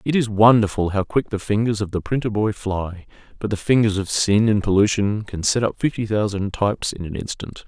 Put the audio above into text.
It is wonderful how quick the fingers of the printer boy fly, but the fingers of sin and pollution can set up 50,000 types in an instant.